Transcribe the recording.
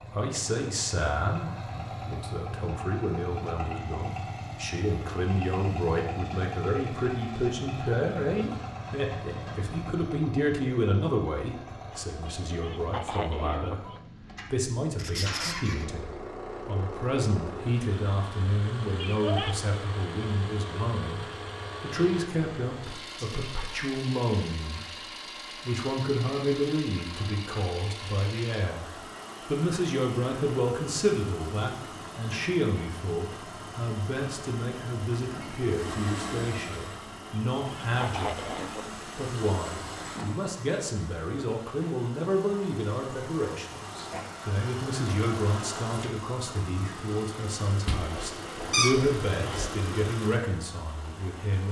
I say, Sam, what's that country when the old man was gone? She and Clym young Bright would make a very pretty pleasant pair, eh? If he could have been dear to you in another way, said Mrs. Young Bright from the ladder, this might have been a happy meeting. On the present heated afternoon, when no perceptible wind was blowing, the trees kept up a perpetual moan, which one could hardly believe to be caused by the air. But Mrs. Yeobright had well considered all that, and she only thought how best to make her visit appear to Eustacia not abject, but wise. We must get some berries, or Clym will never believe in our preparations. Then Mrs. Yeobright started across the heath towards her son's house, to do her best in getting reconciled with him